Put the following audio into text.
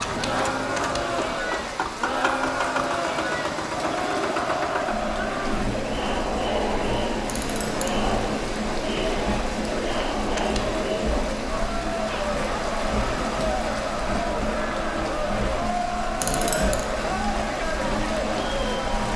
(no speech)